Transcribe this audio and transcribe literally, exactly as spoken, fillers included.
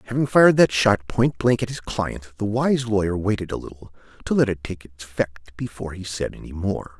Having fired that shot point-blank at his client, the wise lawyer waited a little, to let it take its effect before he said any more.